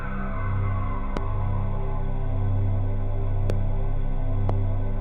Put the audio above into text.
(no speech)